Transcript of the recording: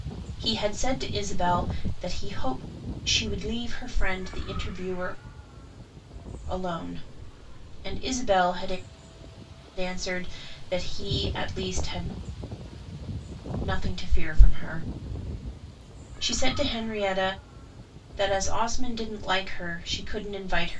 He had said to Isabel that he hoped she would leave her friend the interviewer alone, and Isabel had answered that he at least had nothing to fear from her. She said to Henrietta that as Osmond didn't like her, she couldn't invite